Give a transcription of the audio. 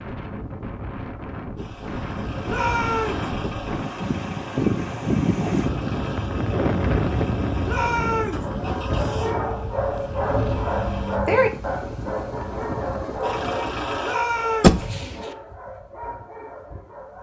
Very